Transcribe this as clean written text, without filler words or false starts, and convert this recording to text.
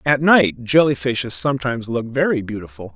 At night, jellyfishes sometimes look very beautiful.